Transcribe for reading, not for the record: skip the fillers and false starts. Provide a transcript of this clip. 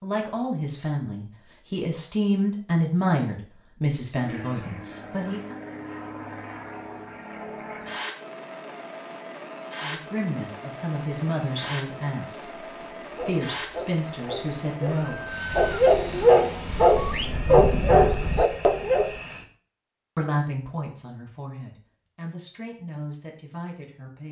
Like all his family, he esteemed and admired Mrs. Van der Luyden, but he found the grimness of some of his mother's old aunts, fierce spinsters who said no overlapping points on her forehead, and the straight nose that divided her pale